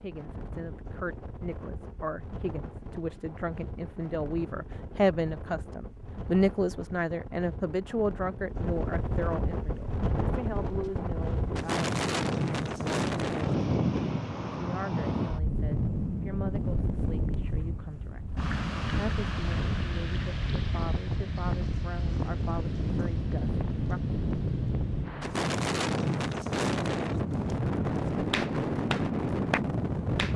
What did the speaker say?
Higgins instead of Kurt Nicholas, or Higgins, to which the drunken infidel Weaver had been accustomed. But Nicholas was neither an habitual drunkard nor a thorough infidel. Mr. Hale blew his nose "We are good," Emily said. "If your mother goes to sleep, be sure you come directly." Not this morning, maybe just your father's. Your father's brown, our father's very dusty, roughy.